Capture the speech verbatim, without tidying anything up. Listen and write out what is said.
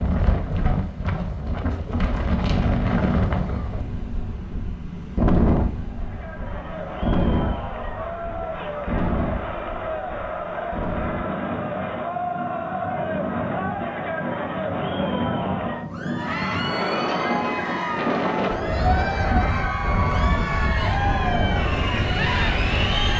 (no speech)